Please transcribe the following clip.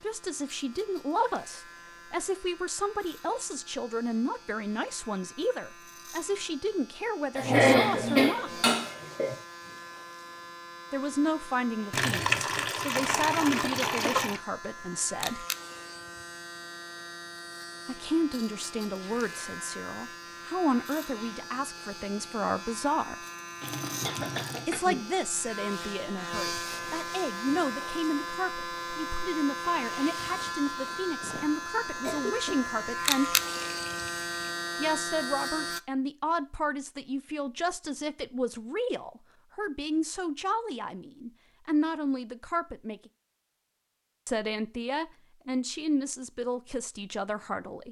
Just as if she didn't love us. As if we were somebody else's children and not very nice ones either. As if she didn't care whether she saw us or not. There was no finding the thieves, so they sat on the beautiful wishing carpet and said, I can't understand a word, said Cyril. How on earth are we to ask for things for our bazaar? It's like this, said Anthea in a hurry. That egg, you know, that came in the carpet. We put it in the fire, and it hatched into the phoenix, and the carpet was a wishing carpet, and... Yes, said Robert, and the odd part is that you feel just as if it was real. Her being so jolly, I mean. And not only the carpet making... said Anthea, and she and Mrs. Biddle kissed each other heartily.